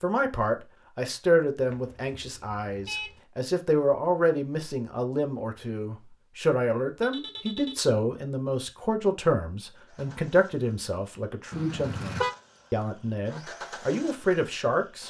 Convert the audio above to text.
For my part, I stared at them with anxious eyes, as if they were already missing a limb or two. Should I alert them? He did so in the most cordial terms, and conducted himself like a true gentleman. Gallant Ned, are you afraid of sharks?